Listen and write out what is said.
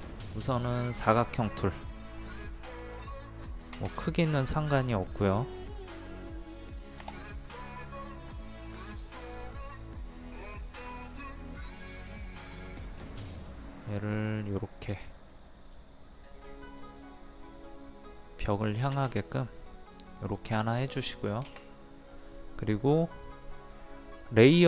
우선은 사각형 툴, 뭐 크기는 상관이 없고요. 얘를 요렇게 벽을 향하게끔 요렇게 하나 해주시고요. 그리고 레이어